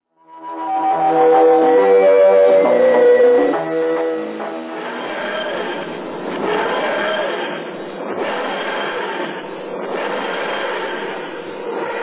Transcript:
(no speech)